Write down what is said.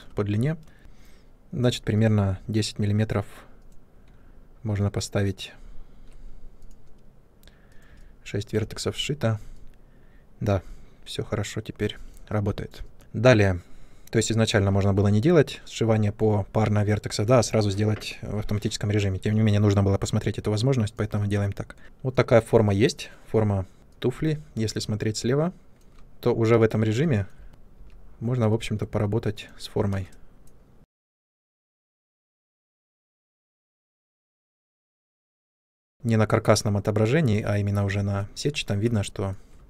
по длине. Значит, примерно 10 миллиметров можно поставить. 6 вертексов сшито. Да, все хорошо теперь работает. Далее, то есть изначально можно было не делать сшивание по парно вертексов, да, а сразу сделать в автоматическом режиме. Тем не менее, нужно было посмотреть эту возможность, поэтому делаем так. Вот такая форма есть, форма туфли. Если смотреть слева, то уже в этом режиме можно, в общем-то, поработать с формой. Не на каркасном отображении, а именно уже на сетчатом видно, что